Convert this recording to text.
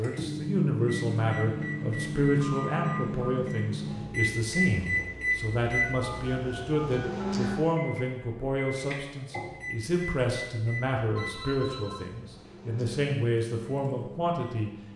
The universal matter of spiritual and corporeal things is the same, so that it must be understood that the form of incorporeal substance is impressed in the matter of spiritual things, in the same way as the form of quantity